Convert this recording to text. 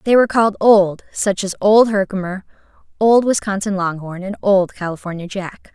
They were called Old, such as Old Herkimer, Old Wisconsin Longhorn, and Old California Jack.